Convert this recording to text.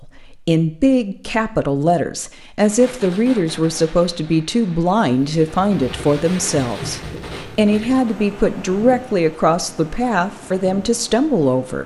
in big capital letters, as if the readers were supposed to be too blind to find it for themselves. And it had to be put directly across the path for them to stumble over.